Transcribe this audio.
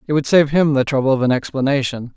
It would save him the trouble of an explanation.